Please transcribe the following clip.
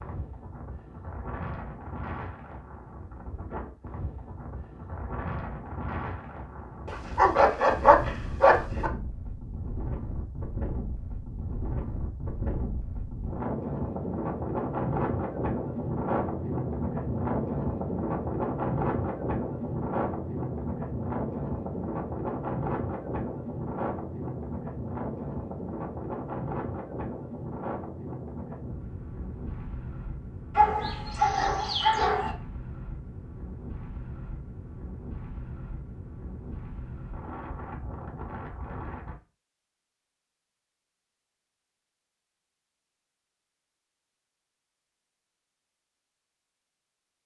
(no speech)